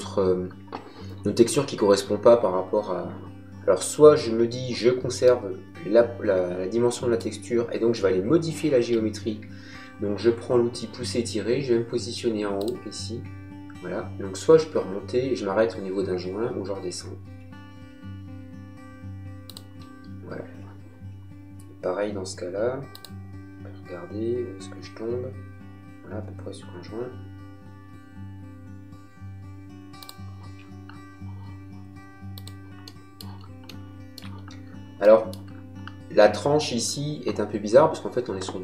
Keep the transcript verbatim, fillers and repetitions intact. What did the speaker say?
euh, une texture qui correspond pas par rapport à... Alors soit je me dis je conserve la, la, la dimension de la texture et donc je vais aller modifier la géométrie. Donc je prends l'outil pousser tirer, je vais me positionner en haut ici. Voilà, donc soit je peux remonter et je m'arrête au niveau d'un joint ou je redescends. Voilà. Pareil dans ce cas-là. Regardez où est-ce que je tombe. Voilà, à peu près sur un joint. Alors, la tranche ici est un peu bizarre parce qu'en fait on est sur